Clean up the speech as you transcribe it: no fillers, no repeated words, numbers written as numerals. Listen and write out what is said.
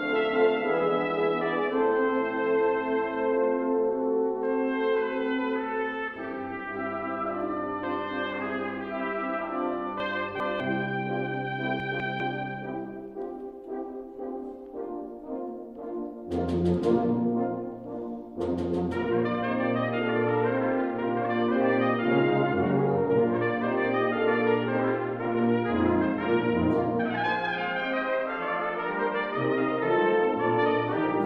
(no speech)